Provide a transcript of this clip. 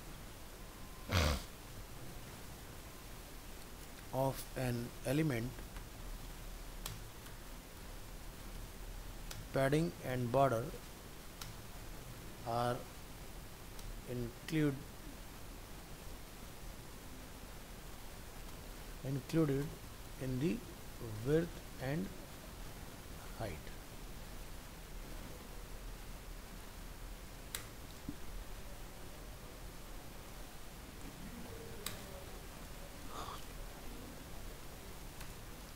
of an element, padding and border are included in the width and height.